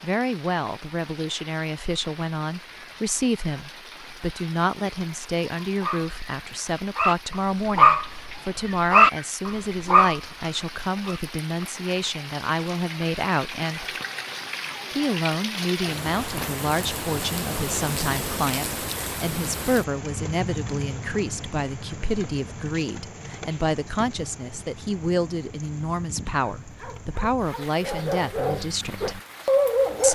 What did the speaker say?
"Very well," the revolutionary official went on. "Receive him, but do not let him stay under your roof after 7 o'clock tomorrow morning. For tomorrow, as soon as it is light, I shall come with a denunciation that I will have made out, and—" He alone knew the amount of the large fortune of his sometime client, and his fervor was inevitably increased by the cupidity of greed, and by the consciousness that he wielded an enormous power, the power of life and death in the district.